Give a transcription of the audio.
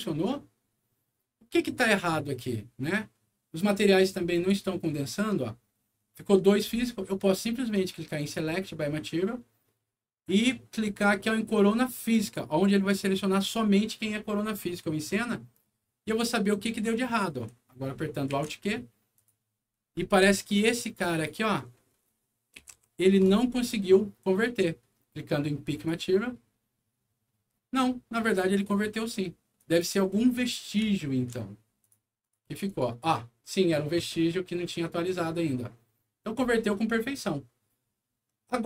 funcionou. O que está errado aqui, né? Os materiais também não estão condensando, ó. Ficou 2 físico. Eu posso simplesmente clicar em Select by Material e clicar aqui ó, em Corona Física, onde ele vai selecionar somente quem é Corona Física ou em cena. E eu vou saber o que deu de errado, ó. Agora apertando Alt Q. E parece que esse cara aqui, ó, ele não conseguiu converter. Clicando em Pick Material. Não, na verdade ele converteu sim. Deve ser algum vestígio, então. E ficou, ó. Sim, era um vestígio que não tinha atualizado ainda. Então converteu com perfeição.